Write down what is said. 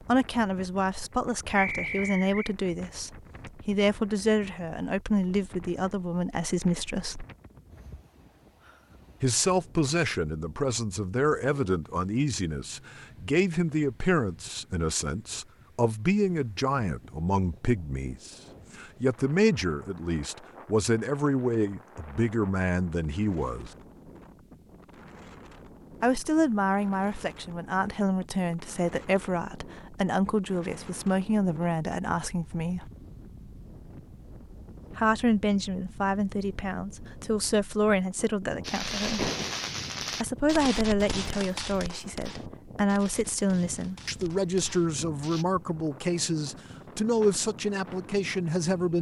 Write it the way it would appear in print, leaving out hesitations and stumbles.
On account of his wife's spotless character, he was unable to do this. He therefore deserted her and openly lived with the other woman as his mistress. His self-possession in the presence of their evident uneasiness gave him the appearance, in a sense, of being a giant among pygmies. Yet the Major, at least, was in every way a bigger man than he was. I was still admiring my reflection when Aunt Helen returned to say that Everard and Uncle Julius were smoking on the veranda and asking for me. Carter and Benjamin, 5 and 30 pounds, till Sir Florian had settled that account for her. I suppose I had better let you tell your story, she said, and I will sit still and listen. The registers of remarkable cases to know if such an application has ever been